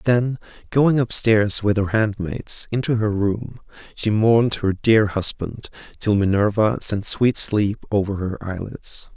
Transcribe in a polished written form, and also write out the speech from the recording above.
Then, going upstairs with her handmaids into her room, she mourned her dear husband till Minerva sent sweet sleep over her eyelids.